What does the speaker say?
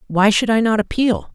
Why should I not appeal?